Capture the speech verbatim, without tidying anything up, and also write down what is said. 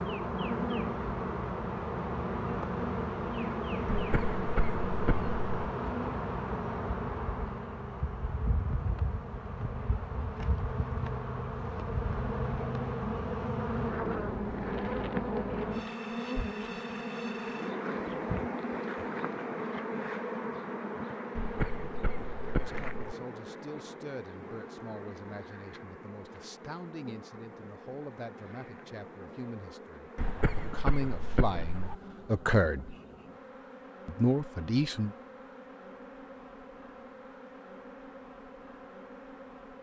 Still stirred in Bert Smallwood's imagination with the most astounding incident in the whole of that dramatic chapter of human history. The coming of flying occurred. Nur for decent